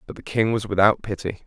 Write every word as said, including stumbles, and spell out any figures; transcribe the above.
But the king was without pity.